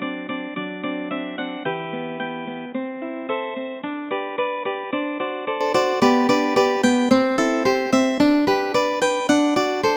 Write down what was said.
(no speech)